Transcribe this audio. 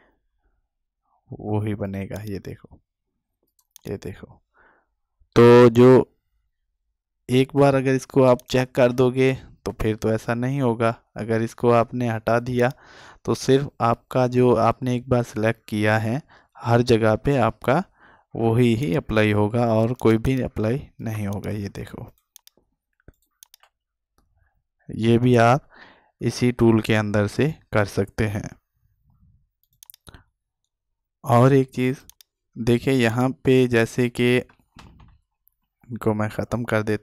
वही बनेगा। ये देखो, ये देखो। तो जो एक बार अगर इसको आप चेक कर दोगे तो फिर तो ऐसा नहीं होगा। अगर इसको आपने हटा दिया तो सिर्फ आपका जो आपने एक बार सिलेक्ट किया है हर जगह पे आपका वही ही अप्लाई होगा और कोई भी अप्लाई नहीं होगा। ये देखो, ये भी आप इसी टूल के अंदर से कर सकते हैं। और एक चीज़ देखिए, यहाँ पे जैसे कि इनको मैं ख़त्म कर देता